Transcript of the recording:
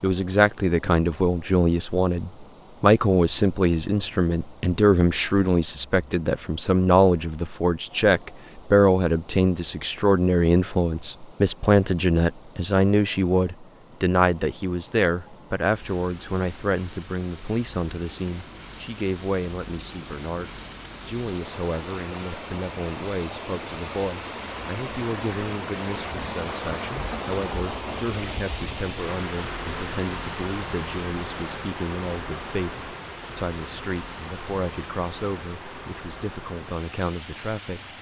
It was exactly the kind of will Julius wanted. Michael was simply his instrument, and Durham shrewdly suspected that from some knowledge of the forged check, Beryl had obtained this extraordinary influence. Miss Plantagenet, as I knew she would, denied that he was there, but afterwards, when I threatened to bring the police onto the scene, she gave way and let me see Bernard. Julius, however, in a most benevolent way, spoke to the boy. "I hope you are giving your good mistress satisfaction." However, Durham kept his temper under, and pretended to believe that Julius was speaking in all good faith. The time was street, and before I could cross over, which was difficult on account of the traffic,